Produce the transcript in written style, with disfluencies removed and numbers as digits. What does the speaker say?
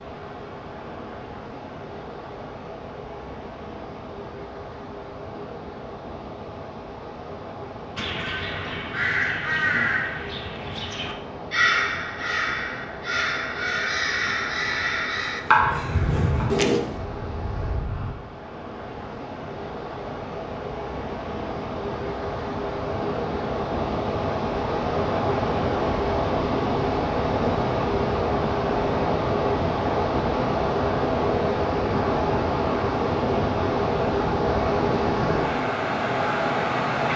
(no speech)